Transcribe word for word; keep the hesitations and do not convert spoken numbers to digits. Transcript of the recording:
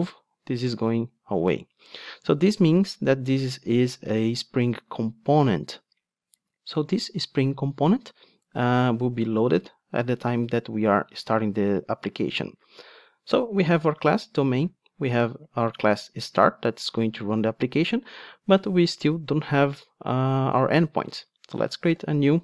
this is going away. So this means that this is a spring component. So this spring component uh, will be loaded at the time that we are starting the application. So we have our class domain, we have our class start that's going to run the application, but we still don't have uh, our endpoints. So let's create a new